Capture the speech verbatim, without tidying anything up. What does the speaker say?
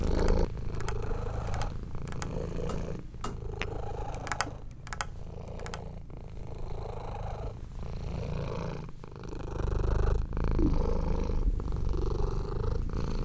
(no speech)